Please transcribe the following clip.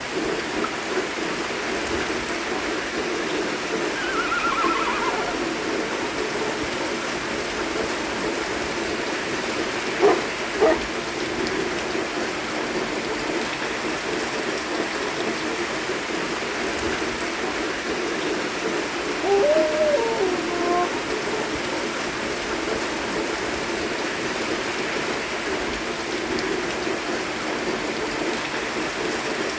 (no speech)